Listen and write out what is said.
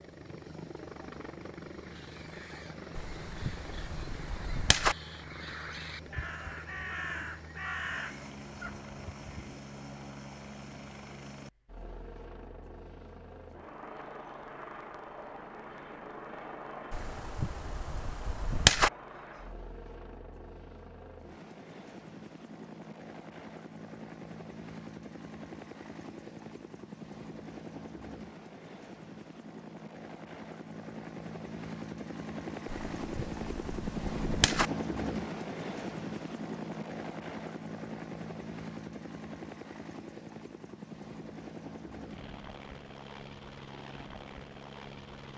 (no speech)